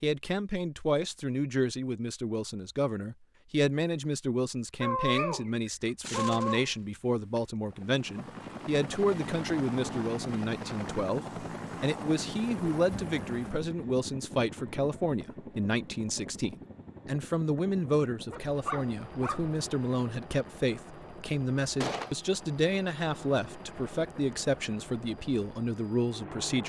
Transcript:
He had campaigned twice through New Jersey with Mr. Wilson as governor. He had managed Mr. Wilson's campaigns in many states for the nomination before the Baltimore Convention. He had toured the country with Mr. Wilson in 1912, and it was he who led to victory President Wilson's fight for California in 1916. And from the women voters of California, with whom Mr. Malone had kept faith, came the message, "It was just a day and a half left to perfect the exceptions for the appeal under the rules of procedure."